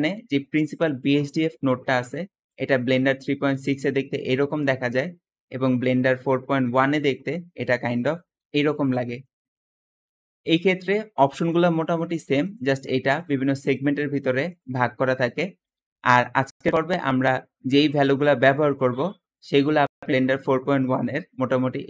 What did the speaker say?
যে principal BSDF নোডটা আছে এটা ব্লেন্ডার 3.6 এ দেখতে এরকম দেখা যায় এবং ব্লেন্ডার 4.1 এ দেখতে এটা কাইন্ড অফ এইরকম লাগে। এই ক্ষেত্রে অপশনগুলো মোটামুটি সেম, জাস্ট এটা বিভিন্ন সেগমেন্টের ভিতরে ভাগ করা থাকে। আর আজকের পর্বে আমরা যেই ভ্যালুগুলো ব্যবহার করব সেগুলো ব্লেন্ডার 4.1 এর মোটামুটি